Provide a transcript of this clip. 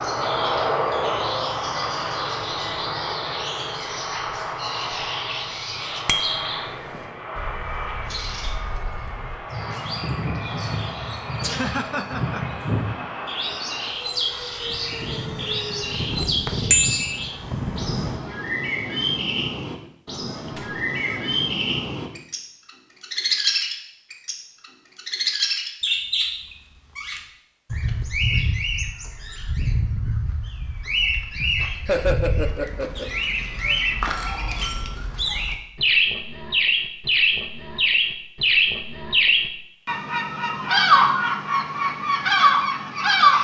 (no speech)